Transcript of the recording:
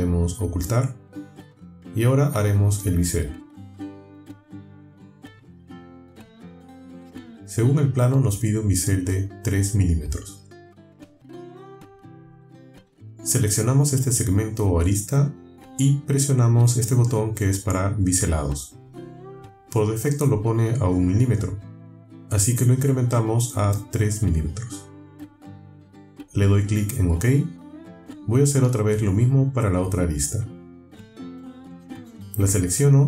Podemos ocultar y ahora haremos el visero. Según el plano nos pide un bisel de 3 milímetros. Seleccionamos este segmento o arista y presionamos este botón que es para biselados. Por defecto lo pone a 1 milímetro, así que lo incrementamos a 3 milímetros. Le doy clic en OK. Voy a hacer otra vez lo mismo para la otra arista. La selecciono